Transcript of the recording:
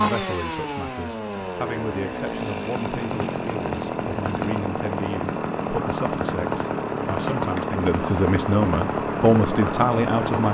vessel in such matters, having with the exception of one painful experience of my green Nintendo put the softer sex, I sometimes think that this is a misnomer, almost entirely out of my